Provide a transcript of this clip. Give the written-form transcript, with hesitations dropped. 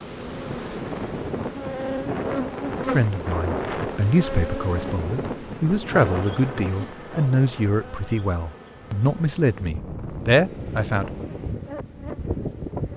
A friend of mine, a newspaper correspondent who has travelled a good deal and knows Europe pretty well, had not misled me. There, I found